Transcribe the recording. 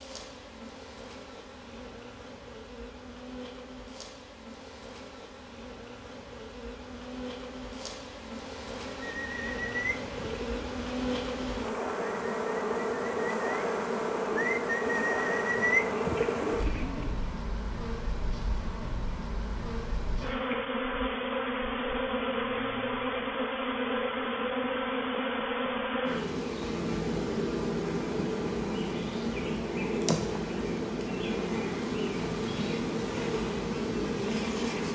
(no speech)